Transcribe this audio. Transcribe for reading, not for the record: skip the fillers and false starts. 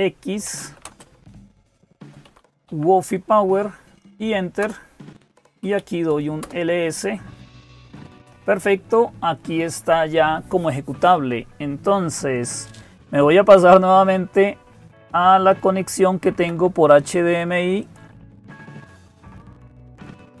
X, Wofi Power y Enter, y aquí doy un ls. Perfecto, aquí está ya como ejecutable. Entonces me voy a pasar nuevamente a la conexión que tengo por HDMI